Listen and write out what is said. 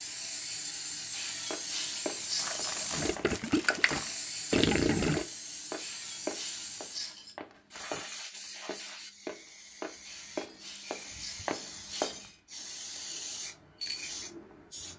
(no speech)